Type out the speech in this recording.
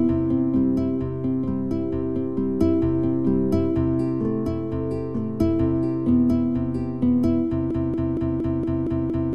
(no speech)